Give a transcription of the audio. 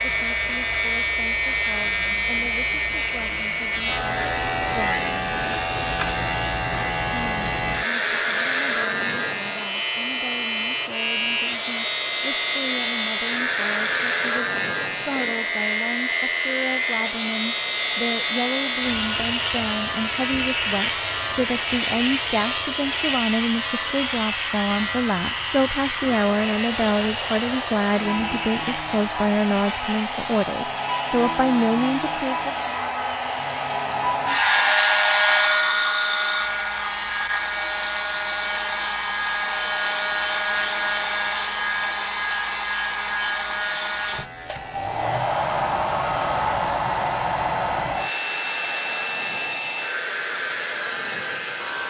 It makes me feel a sense of hope and a repeated blessing to be grateful. And as we said a while before that another word ingredients is really mothering forest. We was startled by a long cluster of laburnum. Their yellow bloom bent down and heavy with wet, so that the ends dashed against Joanna when the crystal drops fell on her lap. So passed the hour, and Annabel was heartily glad when the debate was closed by Renaud's coming for orders. Philip by no means approved of